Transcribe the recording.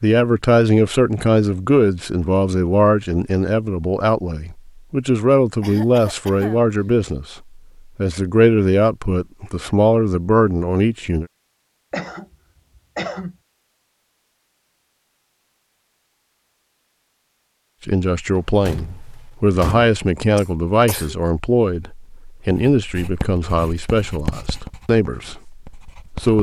The advertising of certain kinds of goods involves a large and inevitable outlay, which is relatively less for a larger business. As the greater the output, the smaller the burden on each unit. Industrial plane, where the highest mechanical devices are employed, and industry becomes highly specialized. Neighbors. So